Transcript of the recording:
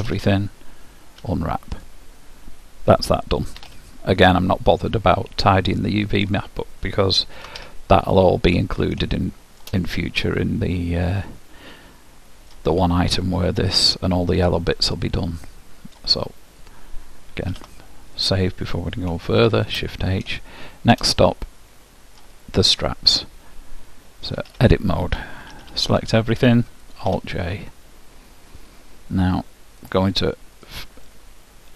everything, unwrap. That's that done. Again, I'm not bothered about tidying the UV map up because that'll all be included in future in the one item where this and all the yellow bits will be done. So again, save before we go further, Shift H. Next stop, the straps. So edit mode, select everything, Alt J. Now go into